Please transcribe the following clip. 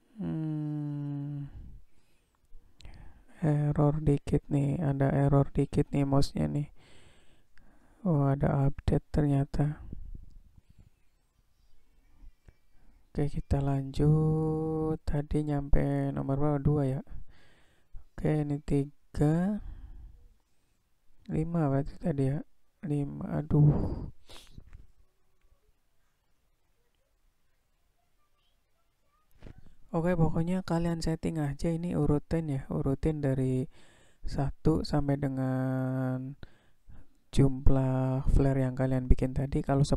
Error dikit nih, ada error dikit nih mouse-nya nih. Oh, ada update ternyata. Oke, kita lanjut. Tadi nyampe nomor berapa? 2 ya. Oke, ini 3 5 berarti tadi ya. 5, aduh. Oke, pokoknya kalian setting aja ini urutin ya, urutin dari 1 sampai dengan jumlah flare yang kalian bikin tadi. Kalau